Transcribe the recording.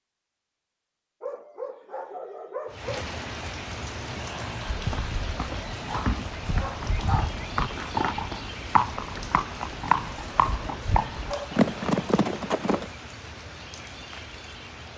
(no speech)